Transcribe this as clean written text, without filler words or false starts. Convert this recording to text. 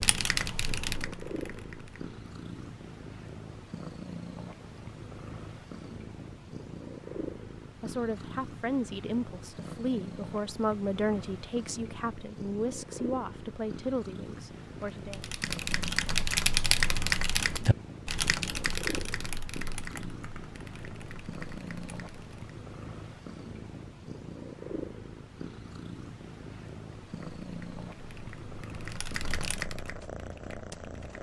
A sort of half-frenzied impulse to flee before smug modernity takes you captive and whisks you off to play tiddledywinks or to dance.